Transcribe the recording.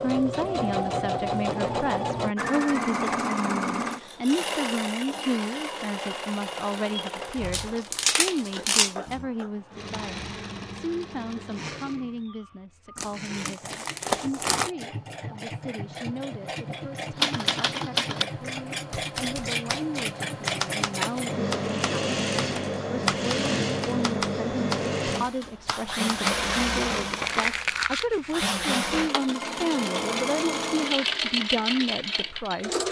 Her anxiety on the subject made her press for an early visit to Emily, and Mr. Vernon, who, as it must already have appeared, lived extremely to do whatever he was desired, soon found some accommodating business to call him thither. In the streets of the city she noticed for the first time the architecture of Peru, and heard the language of Peru in mouths and potted expressions and anger or disgust. I could have wished to improve on the Spaniard, but I don't see how it's to be done at the price.